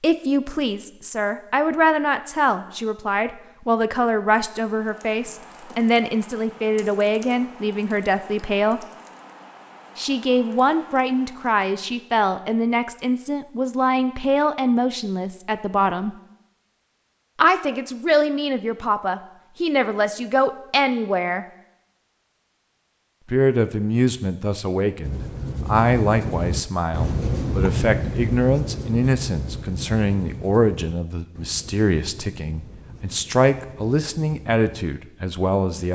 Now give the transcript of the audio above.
"If you please, sir, I would rather not tell," she replied, while the color rushed over her face, and then instantly faded away again, leaving her deathly pale. She gave one frightened cry as she fell, and the next instant was lying pale and motionless at the bottom. "I think it's really mean of your papa. He never lets you go anywhere." Spirit of amusement thus awakened, I likewise smiled, but affect ignorance and innocence concerning the origin of the mysterious ticking, and strike a listening attitude as well as the